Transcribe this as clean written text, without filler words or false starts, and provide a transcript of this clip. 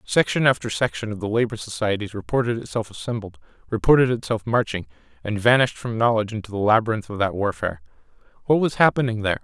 Section after section of the labor societies reported itself assembled, reported itself marching, and vanished from knowledge into the labyrinth of that warfare. What was happening there?